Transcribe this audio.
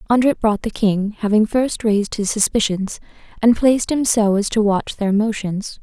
Andret brought the king, having first raised his suspicions, and placed him so as to watch their motions.